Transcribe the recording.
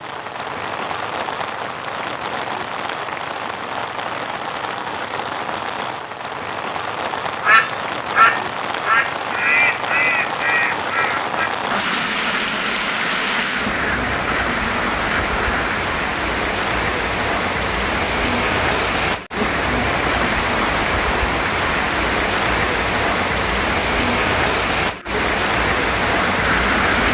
(no speech)